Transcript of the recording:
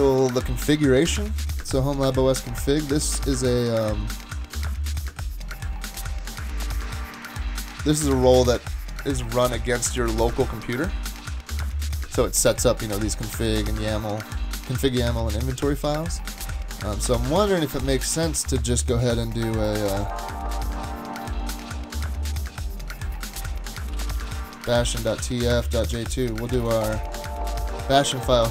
The configuration. It's a HomeLab OS config. This is a role that is run against your local computer. So it sets up, these config YAML and inventory files. So I'm wondering if it makes sense to just go ahead and do a bashin.tf.j2. We'll do our bashin file